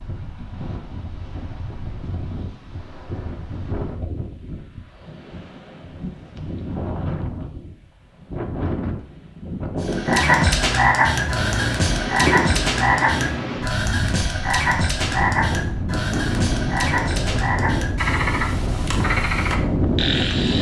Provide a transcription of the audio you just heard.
(no speech)